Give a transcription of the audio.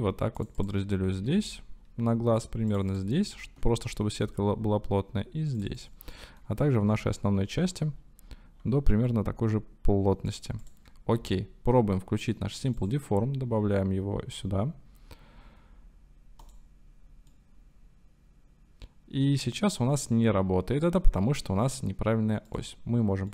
Вот так вот подразделю здесь на глаз, примерно здесь, просто чтобы сетка была плотная, и здесь. А также в нашей основной части до примерно такой же плотности. Окей, пробуем включить наш Simple Deform, добавляем его сюда. И сейчас у нас не работает это, потому что у нас неправильная ось. Мы можем